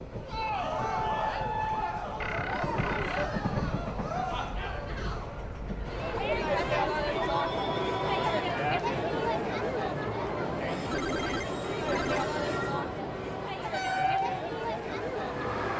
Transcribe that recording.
(no speech)